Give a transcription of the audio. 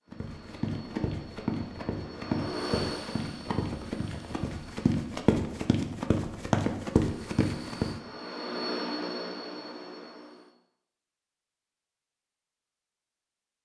(no speech)